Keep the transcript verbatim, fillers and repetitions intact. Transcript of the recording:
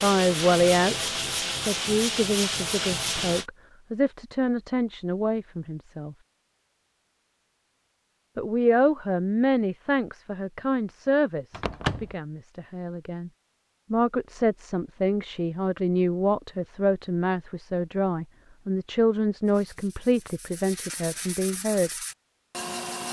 cries Wally out, said he, giving it a vigorous poke, as if to turn attention away from himself. "But we owe her many thanks for her kind service," began Mister Hale again. Margaret said something, she hardly knew what, her throat and mouth were so dry, and the children's noise completely prevented her from being heard.